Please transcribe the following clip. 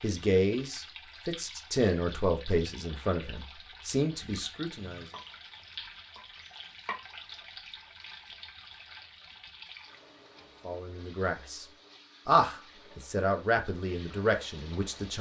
His gaze, fixed 10 or 12 paces in front of him, seemed to be scrutinizing. Falling in the grass. Ah! It set out rapidly in the direction in which the child